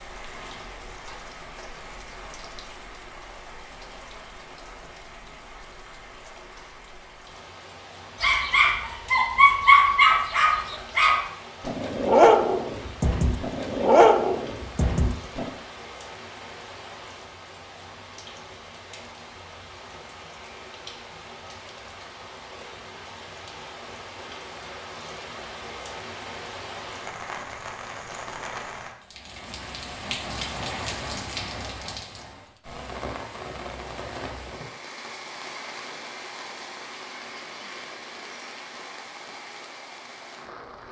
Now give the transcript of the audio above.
(no speech)